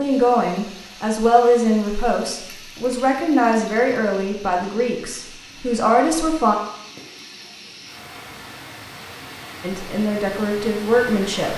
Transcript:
going, as well as in repose, was recognized very early by the Greeks, whose artists were fond in their decorative workmanship.